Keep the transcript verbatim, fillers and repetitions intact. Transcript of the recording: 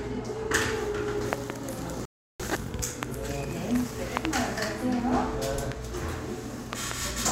(no speech)